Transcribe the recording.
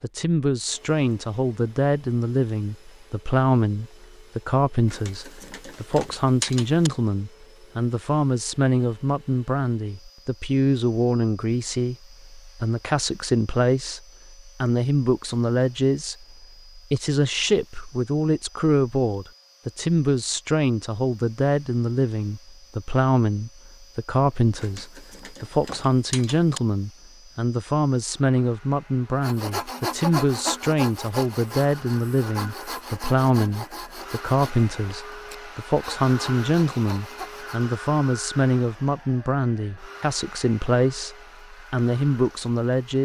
The timbers strain to hold the dead and the living, the ploughmen, the carpenters, the fox-hunting gentlemen, and the farmers smelling of mutton brandy. The pews are worn and greasy, and the cassocks in place, and the hymn books on the ledges. It is a ship with all its crew aboard. The timbers strain to hold the dead and the living, the ploughmen, the carpenters, the fox-hunting gentlemen, and the farmers smelling of mutton brandy. The timbers strain to hold the dead and the living, the ploughmen, the carpenters, the fox-hunting gentlemen, and the farmers smelling of mutton brandy. Cassocks in place, and the hymn books on the ledges.